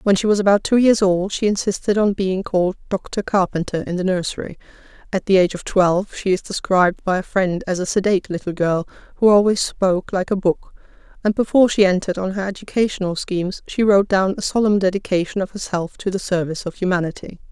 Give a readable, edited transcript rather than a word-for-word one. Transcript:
When she was about 2 years old, she insisted on being called Dr. Carpenter in the nursery. At the age of 12, she is described by a friend as a sedate little girl who always spoke like a book. And before she entered on her educational schemes, she wrote down a solemn dedication of herself to the service of humanity.